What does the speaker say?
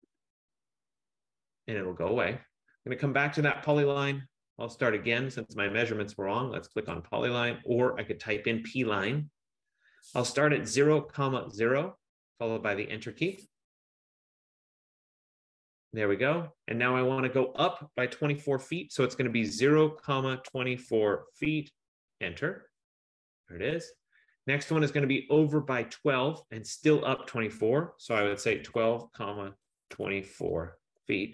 and it'll go away. I'm going to come back to that polyline. I'll start again since my measurements were wrong. Let's click on polyline, or I could type in P line. I'll start at 0, 0, followed by the enter key. There we go. And now I want to go up by 24 feet. So it's going to be 0, 24 feet, enter. There it is. Next one is going to be over by 12 and still up 24. So I would say 12, 24 feet.